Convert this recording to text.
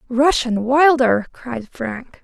"Russian Wilder!" cried Frank.